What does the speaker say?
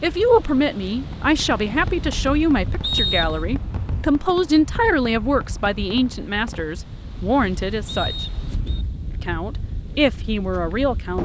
If you will permit me, I shall be happy to show you my picture gallery, composed entirely of works by the ancient masters, warranted as such. Count, if he were a real count